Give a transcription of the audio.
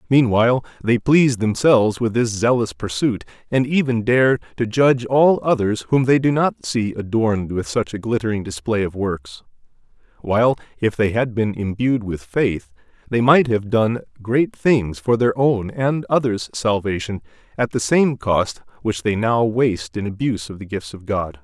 Meanwhile, they please themselves with this zealous pursuit, and even dare to judge all others whom they do not see adorned with such a glittering display of works. While, if they had been imbued with faith, they might have done great things for their own and others' salvation at the same cost which they now waste in abuse of the gifts of God.